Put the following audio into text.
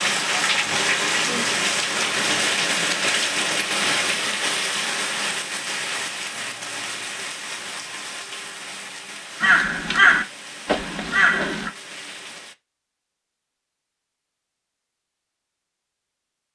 (no speech)